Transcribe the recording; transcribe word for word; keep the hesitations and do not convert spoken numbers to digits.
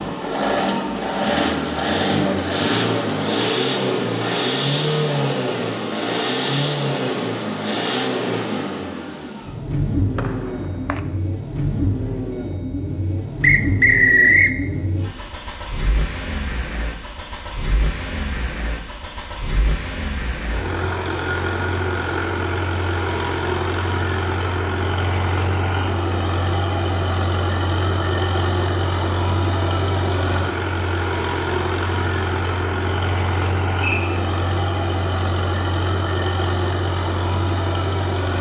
(no speech)